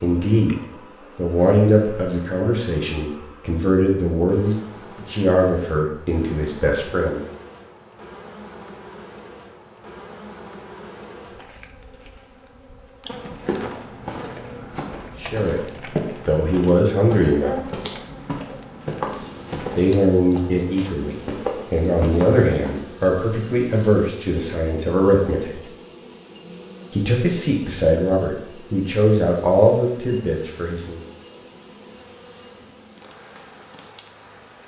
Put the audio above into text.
Indeed, the wind-up of the conversation converted the worthy geographer into his best friend. Sherritt, though he was hungry enough, they learned it eagerly, and on the other hand, are perfectly averse to the science of arithmetic. He took his seat beside Robert, who chose out all the tidbits for his